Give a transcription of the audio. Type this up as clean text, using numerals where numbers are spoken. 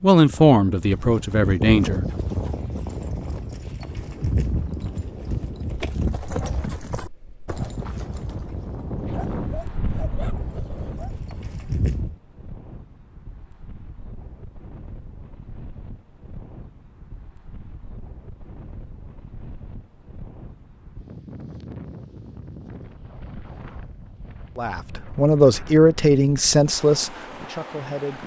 well informed of the approach of every danger. Laughed. One of those irritating, senseless, chuckle-headed